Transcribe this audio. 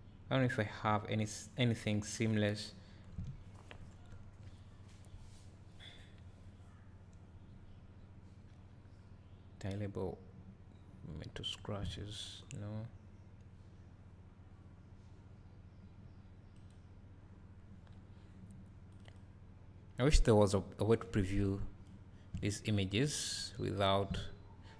I don't know if I have anything seamless. Tileable metal scratches, no. I wish there was a way to preview these images without